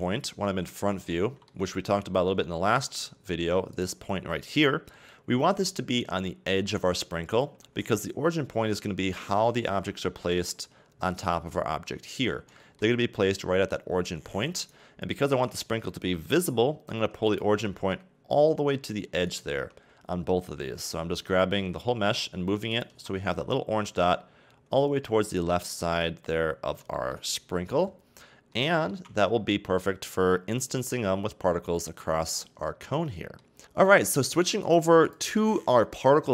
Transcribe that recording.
point when I'm in front view, which we talked about a little bit in the last video, this point right here, we want this to be on the edge of our sprinkle because the origin point is going to be how the objects are placed on top of our object here. They're going to be placed right at that origin point. And because I want the sprinkle to be visible, I'm going to pull the origin point all the way to the edge there on both of these. So I'm just grabbing the whole mesh and moving it so we have that little orange dot all the way towards the left side there of our sprinkle. And that will be perfect for instancing them with particles across our cone here. All right, so switching over to our particle